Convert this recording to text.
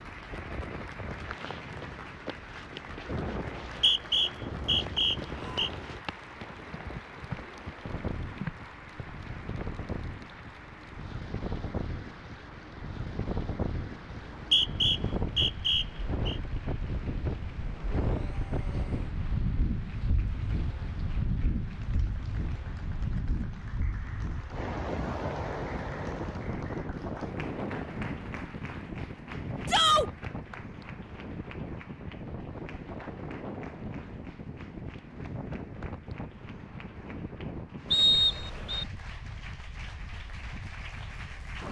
(no speech)